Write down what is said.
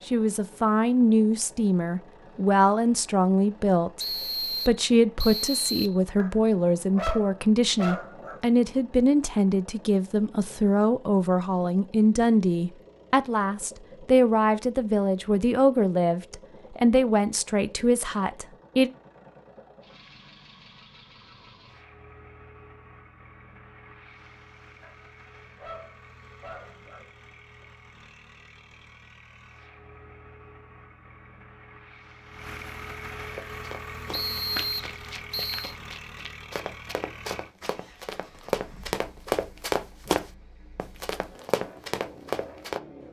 She was a fine new steamer, well and strongly built, but she had put to sea with her boilers in poor condition, and it had been intended to give them a thorough overhauling in Dundee. At last, they arrived at the village where the ogre lived, and they went straight to his hut.